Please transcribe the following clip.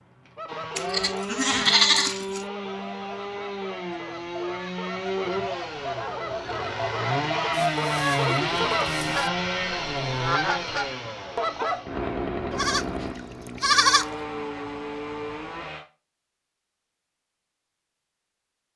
(no speech)